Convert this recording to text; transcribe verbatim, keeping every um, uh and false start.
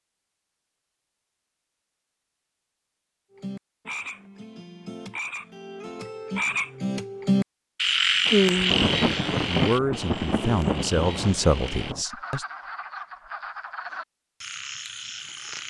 Words and confound themselves in subtleties.